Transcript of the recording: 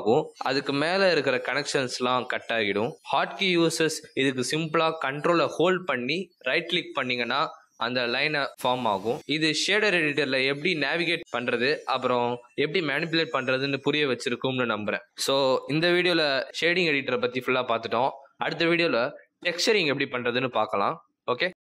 ஆகும். அதுக்கு மேல இருக்கிற கனெக்ஷன்ஸ்லாம் கட் ஆகிடும். ஹாட்கீ யூசர்ஸ் இதுக்கு சிம்பிளா கண்ட்ரோலை ஹோல்ட் பண்ணி ரைட் கிளிக் பண்ணீங்கன்னா அந்த லைனை ஃபார்ம் ஆகும். இது ஷேடர் எடிட்டர்ல எப்படி நேவிகேட் பண்றது அப்புறம் எப்படி மேனிபுலேட் பண்றதுன்னு புரிய வச்சிருக்கும்னு நம்புறேன். ஸோ இந்த வீடியோல ஷேடிங் எடிட்டரை பத்தி ஃபுல்லா பார்த்துட்டோம். அடுத்த வீடியோல டெக்ஸ்சரிங் எப்படி பண்றதுன்னு பார்க்கலாம். ஓகே.